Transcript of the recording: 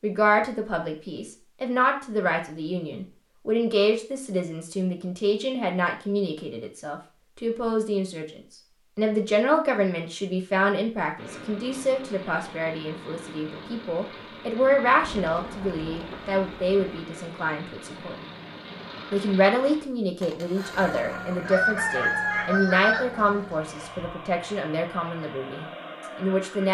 regard to the public peace, if not to the rights of the Union, would engage the citizens to whom the contagion had not communicated itself to oppose the insurgents. And if the general government should be found in practice conducive to the prosperity and felicity of the people, it were irrational to believe that they would be disinclined to its support. They can readily communicate with each other in the different states and unite their common forces for the protection of their common liberty, in which the